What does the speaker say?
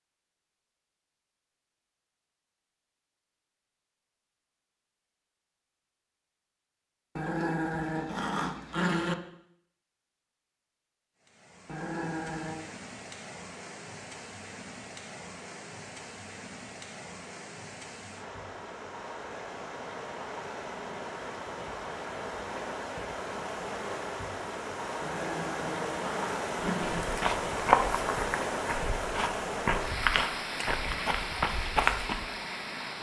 (no speech)